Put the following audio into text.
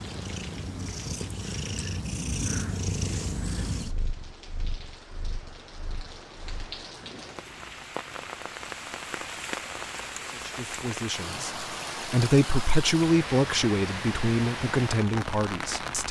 Positions, and they perpetually fluctuated between the contending parties.